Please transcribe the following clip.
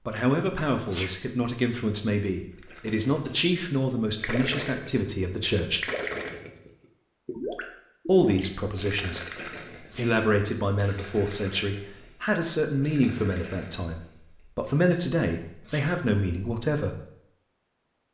But however powerful this hypnotic influence may be, it is not the chief nor the most pernicious activity of the Church. All these propositions, elaborated by men of the 4th century, had a certain meaning for men of that time, but for men of today, they have no meaning whatever.